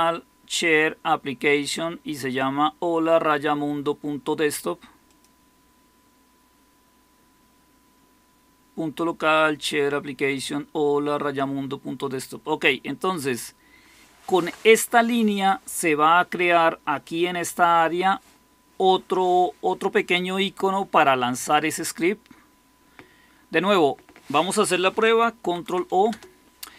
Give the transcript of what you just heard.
Share Application y se llama hola-mundo.desktop. Punto local, Share Application, hola-mundo.desktop. Ok, entonces con esta línea se va a crear aquí en esta área otro pequeño icono para lanzar ese script. De nuevo, vamos a hacer la prueba, Control O.